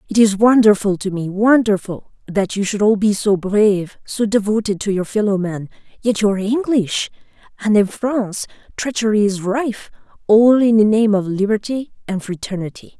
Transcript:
It is wonderful to me, wonderful, that you should all be so brave, so devoted to your fellow men, yet you're English. And in France, treachery is rife, all in the name of liberty and fraternity.